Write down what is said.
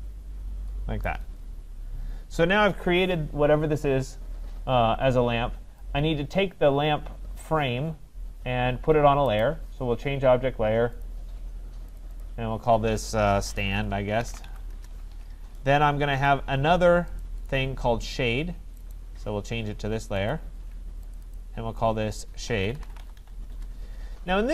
like that. So now I've created whatever this is as a lamp. I need to take the lamp frame and put it on a layer. So we'll change object layer, and we'll call this stand, I guess. Then I'm going to have another thing called shade. So we'll change it to this layer, and we'll call this shade. Now in this